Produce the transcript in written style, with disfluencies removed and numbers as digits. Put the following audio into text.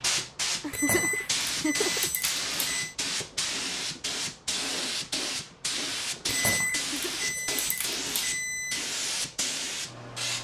(no speech)